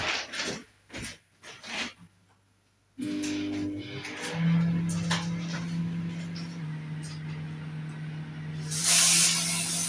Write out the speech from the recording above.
(no speech)